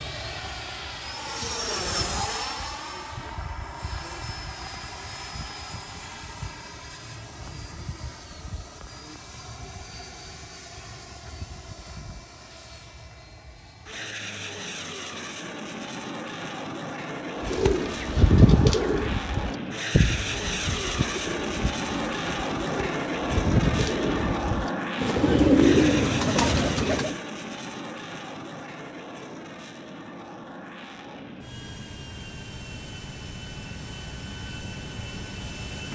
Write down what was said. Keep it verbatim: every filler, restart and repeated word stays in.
(no speech)